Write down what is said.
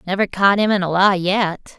Never caught him in a lie yet.